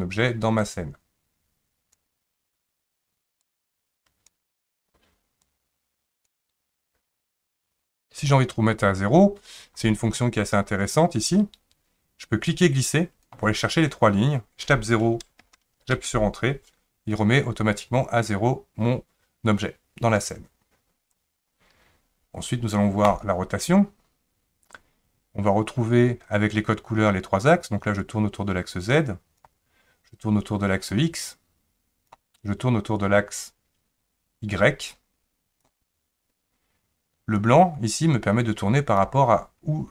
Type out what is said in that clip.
objet dans ma scène. Si j'ai envie de remettre à 0, c'est une fonction qui est assez intéressante ici. Je peux cliquer glisser pour aller chercher les 3 lignes. Je tape 0, j'appuie sur Entrée. Il remet automatiquement à 0 mon objet dans la scène. Ensuite, nous allons voir la rotation. On va retrouver avec les codes couleurs les 3 axes. Donc là, je tourne autour de l'axe Z. Je tourne autour de l'axe X. Je tourne autour de l'axe Y. Le blanc, ici, me permet de tourner par rapport à où